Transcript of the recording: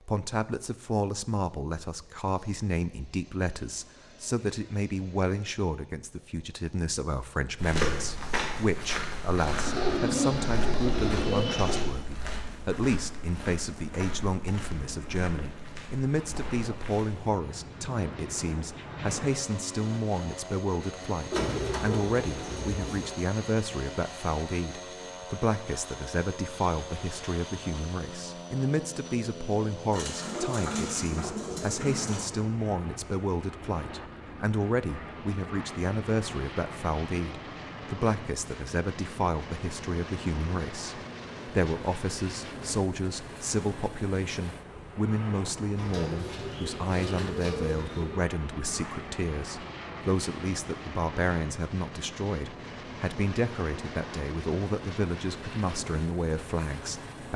Upon tablets of flawless marble let us carve his name in deep letters, so that it may be well insured against the fugitiveness of our French memories, which, alas, have sometimes proved a little untrustworthy, at least in face of the age-long infamies of Germany. In the midst of these appalling horrors, time, it seems, has hastened still more on its bewildered flight, and already we have reached the anniversary of that foul deed, the blackest that has ever defiled the history of the human race. In the midst of these appalling horrors, time, it seems, has hastened still more on its bewildered flight, and already we have reached the anniversary of that foul deed, the blackest that has ever defiled the history of the human race. There were officers, soldiers, civil population, women mostly in mourning, whose eyes under their veils were reddened with secret tears. Those at least that the barbarians had not destroyed, had been decorated that day with all that the villagers could muster in the way of flags,